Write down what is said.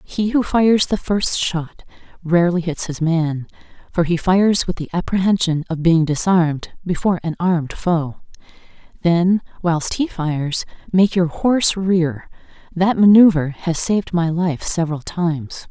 He who fires the first shot rarely hits his man, for he fires with the apprehension of being disarmed before an armed foe. Then, whilst he fires, make your horse rear. That maneuver has saved my life several times.